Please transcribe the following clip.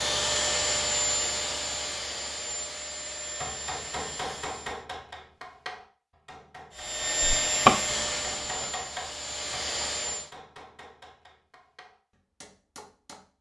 (no speech)